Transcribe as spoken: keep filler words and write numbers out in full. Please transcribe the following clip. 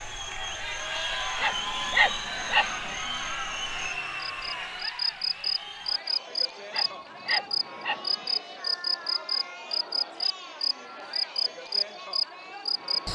(no speech)